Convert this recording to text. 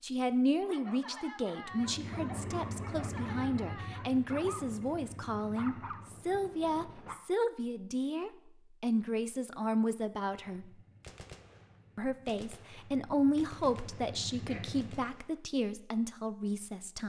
She had nearly reached the gate when she heard steps close behind her and Grace's voice calling, "Sylvia, Sylvia, dear," and Grace's arm was about her face and only hoped that she could keep back the tears until recess time.